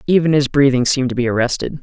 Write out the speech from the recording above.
Even his breathing seemed to be arrested.